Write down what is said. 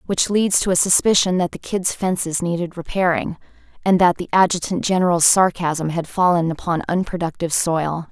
which leads to a suspicion that the kids' fences needed repairing, and that the Adjutant General's sarcasm had fallen upon unproductive soil.